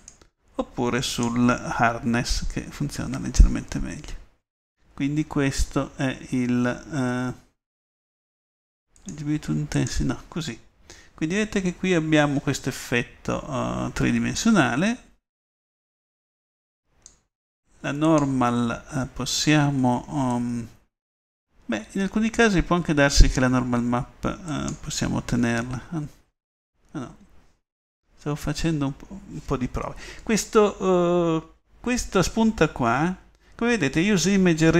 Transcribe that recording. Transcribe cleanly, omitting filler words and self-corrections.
oppure sul harness, che funziona leggermente meglio. Quindi questo è il no, così. Quindi vedete che qui abbiamo questo effetto tridimensionale. La normal possiamo in alcuni casi può anche darsi che la normal map possiamo ottenerla. No, stavo facendo un po' di prove. Questa spunta qua, come vedete, use image